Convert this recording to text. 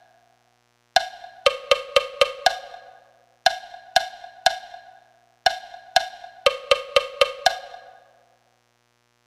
(no speech)